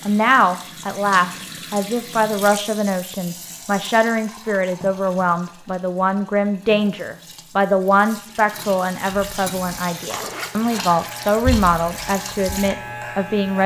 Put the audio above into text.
And now, at last, as if by the rush of an ocean, my shuddering spirit is overwhelmed by the one grim danger, by the one spectral and ever-prevalent idea. A family vault so remodeled as to admit of being